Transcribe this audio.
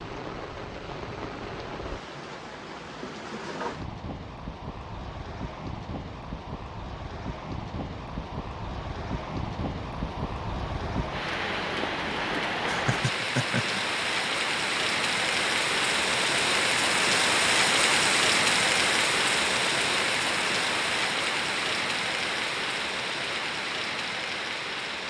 (no speech)